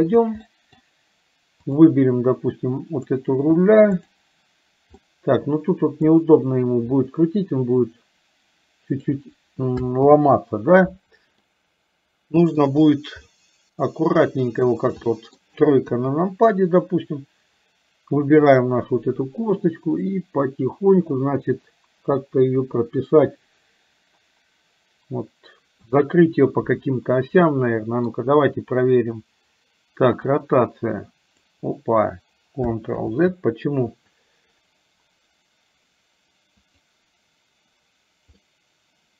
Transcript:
Пойдем, выберем, допустим, вот эту руля. Так, ну тут вот неудобно ему будет крутить, он будет чуть-чуть ломаться, да? Нужно будет аккуратненько его как-то вот тройка на нампаде, допустим. Выбираем нашу вот эту косточку и потихоньку, значит, как-то ее прописать. Вот, закрыть ее по каким-то осям, наверное. Ну-ка, давайте проверим. Так, ротация. Опа, Ctrl-Z. Почему?